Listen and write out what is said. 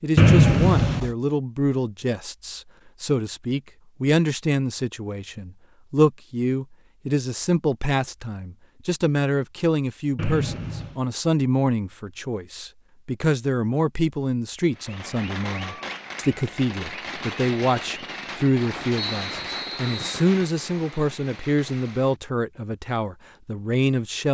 It is just one of their little brutal jests, so to speak. We understand the situation. Look you, it is a simple pastime, just a matter of killing a few persons on a Sunday morning for choice, because there are more people in the streets on Sunday morning. It's the cathedral that they watch through their field glasses. And as soon as a single person appears in the bell turret of a tower, the rain of shells